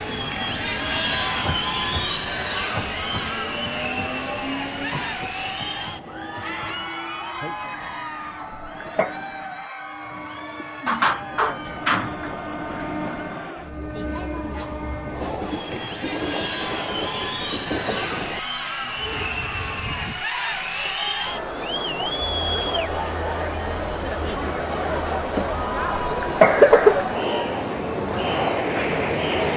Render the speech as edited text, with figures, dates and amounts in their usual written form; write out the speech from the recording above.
(no speech)